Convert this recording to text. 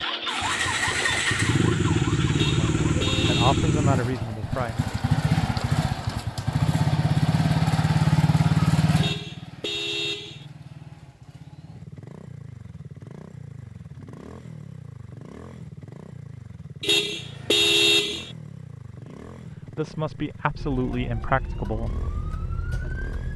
and offers them at a reasonable price. This must be absolutely impracticable.